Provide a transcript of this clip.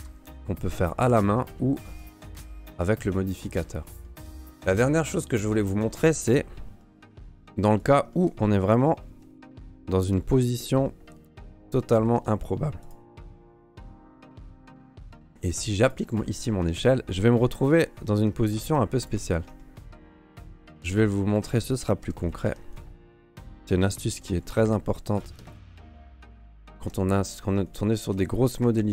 qu'on peut faire à la main ou avec le modificateur. La dernière chose que je voulais vous montrer, c'est dans le cas où on est vraiment dans une position totalement improbable. Et si j'applique ici mon échelle, je vais me retrouver dans une position un peu spéciale. Je vais vous montrer, ce sera plus concret. C'est une astuce qui est très importante quand on est sur des grosses modélisations.